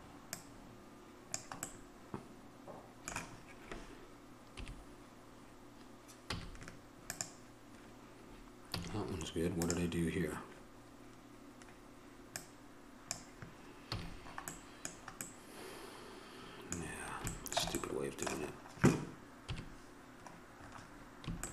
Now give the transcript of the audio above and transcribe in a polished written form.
That one's good. What did I do here? Yeah, stupid way of doing it.